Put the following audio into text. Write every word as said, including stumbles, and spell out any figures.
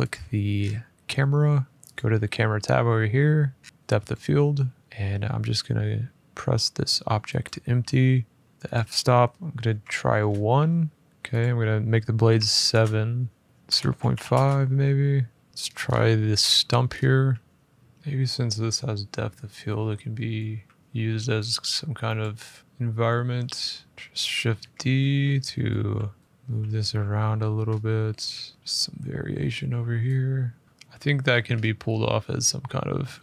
click the camera, go to the camera tab over here, depth of field, and I'm just gonna press this object to empty, the f-stop, I'm gonna try one. Okay, I'm gonna make the blades seven, zero point five maybe. Let's try this stump here. Maybe since this has depth of field, it can be used as some kind of environment. Just shift D to move this around a little bit. Some variation over here. I think that can be pulled off as some kind of